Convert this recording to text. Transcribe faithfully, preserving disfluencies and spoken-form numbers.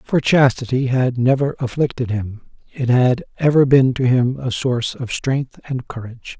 For chastity had never afflicted him. It had ever been to him a source of strength and courage.